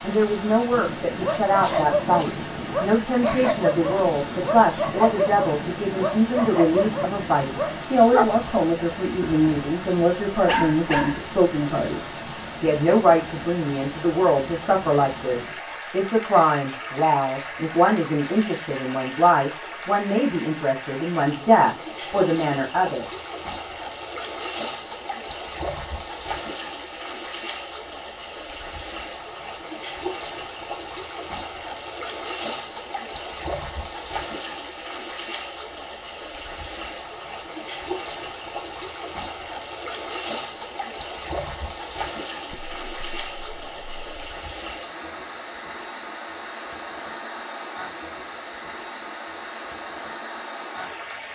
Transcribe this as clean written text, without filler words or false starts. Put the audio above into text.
There was no work that could shut out that sight, no temptation of the world, the flesh, or the devil to give him even the relief of a fight. He always walked home with her for evening meetings and was her partner in the game's smoking party. He had no right to bring me into the world to suffer like this. It's a crime. Well, if one isn't interested in one's life, one may be interested in one's death, or the manner of it.